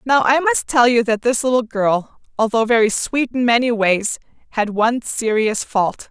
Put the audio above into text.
Now, I must tell you that this little girl, although very sweet in many ways, had one serious fault.